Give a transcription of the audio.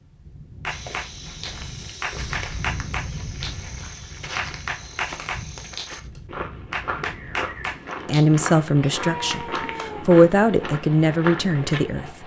and himself from destruction, for without it they could never return to the earth.